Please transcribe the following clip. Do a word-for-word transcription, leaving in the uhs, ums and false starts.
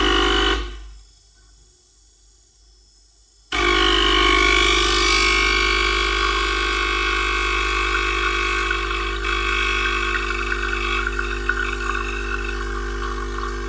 (no speech)